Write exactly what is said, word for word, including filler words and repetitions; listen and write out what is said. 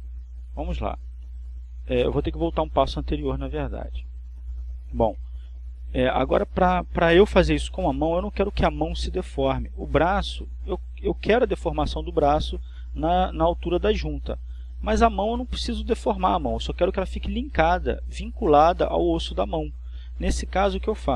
Vamos lá. É, eu vou ter que voltar um passo anterior, na verdade. Bom, é, agora para eu fazer isso com a mão, eu não quero que a mão se deforme. O braço, eu, eu quero a deformação do braço na, na altura da junta. Mas a mão eu não preciso deformar a mão, eu só quero que ela fique linkada, vinculada ao osso da mão. Nesse caso, o que eu faço?